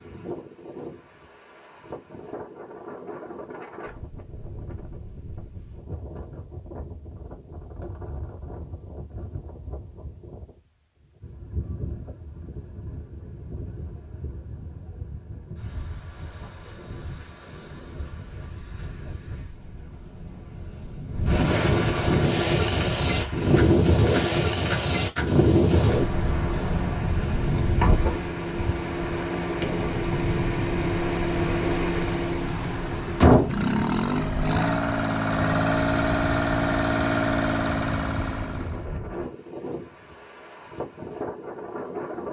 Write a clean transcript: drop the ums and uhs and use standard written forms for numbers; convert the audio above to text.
(no speech)